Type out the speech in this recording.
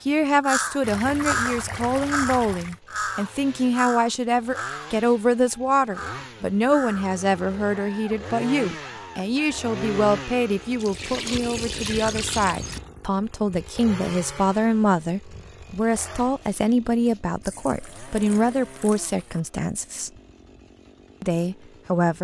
Here have I stood 100 years calling and bowling, and thinking how I should ever get over this water, but no one has ever heard or heeded but you, and you shall be well paid if you will put me over to the other side." Tom told the king that his father and mother were as tall as anybody about the court, but in rather poor circumstances. They, however,